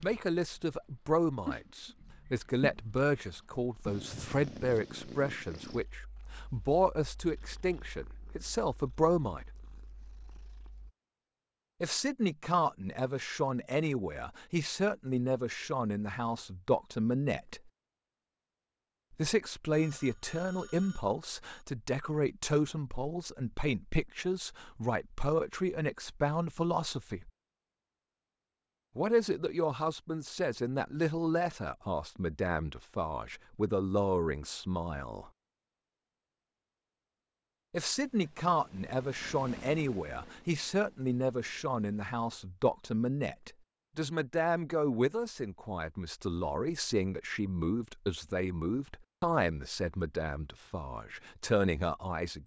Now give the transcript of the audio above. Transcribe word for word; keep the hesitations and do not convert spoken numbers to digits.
Make a list of bromides. As Gelett Burgess called those threadbare expressions which "bore us to extinction," itself a bromide. If Sydney Carton ever shone anywhere, he certainly never shone in the house of Doctor Manette. This explains the eternal impulse to decorate totem poles and paint pictures, write poetry and expound philosophy. "What is it that your husband says in that little letter?" asked Madame Defarge, with a lowering smile. If Sydney Carton ever shone anywhere, he certainly never shone in the house of Doctor Manette. "Does Madame go with us?" inquired Mister Lorry, seeing that she moved as they moved. "Time," said Madame Defarge, turning her eyes again